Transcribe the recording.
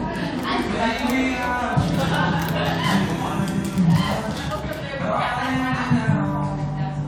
(no speech)